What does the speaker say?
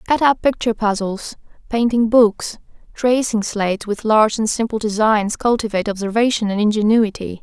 Cut out picture puzzles, painting books, tracing slates with large and simple designs cultivate observation and ingenuity.